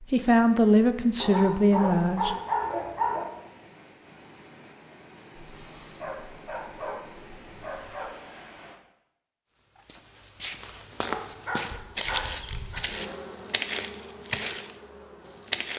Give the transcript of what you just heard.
he found the liver considerably enlarged.